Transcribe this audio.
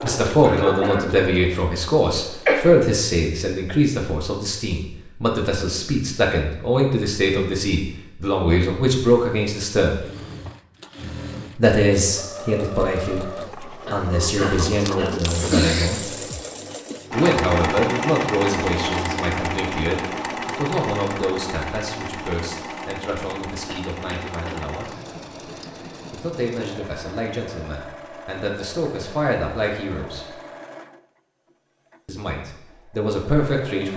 That's the point. We don't want to deviate from his course, furled his sails, and increased the force of the steam. But the vessel's speed slackened, owing to the state of the sea, the long waves of which broke against the stern. That is, he added politely, unless you're busy and won't know that I know. The wind, however, did not blow as boisterous as might have been feared. It was not one of those tempests which burst and rush on with the speed of 90 miles an hour. We thought they measured the vessel like gentlemen, and that the stokers fired up like heroes. His might. There was a perfect rage